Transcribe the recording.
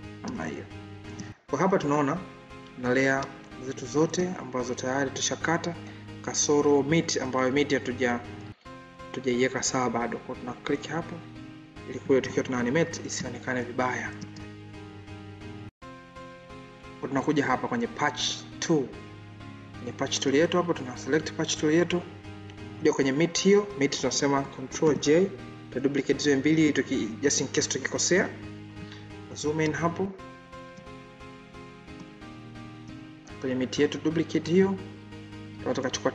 namna hiyo. Kwa hapa tunaona na layer zetu zote ambazo tayari tushakata kasoro meat, ambayo meat hatujaiweka sawa bado. Kwa tuna click hapo ili kwa tukiwa tuna animate isionekane vibaya. Kwa tunakuja hapa kwenye patch tool. Kwenye patch tool yetu hapo tuna select patch tool yetu. Kuja kwenye meat hiyo, meat tunasema Ctrl J, ta duplicate zoe mbili just in case tukikosea. Zoom in hapo. Kwenye meat yetu duplicate hiyo. Tukachukua